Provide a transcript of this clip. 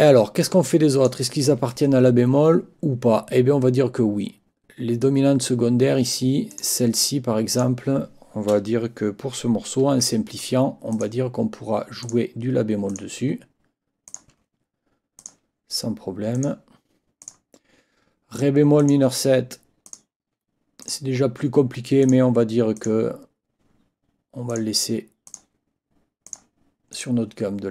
Alors, qu'est-ce qu'on fait des autres? Est-ce qu'ils appartiennent à la bémol ou pas? Eh bien, on va dire que oui. Les dominantes secondaires ici, celle-ci par exemple, on va dire que pour ce morceau, en simplifiant, on va dire qu'on pourra jouer du la bémol dessus. Sans problème. Ré bémol mineur 7, c'est déjà plus compliqué, mais on va dire que on va le laisser sur notre gamme de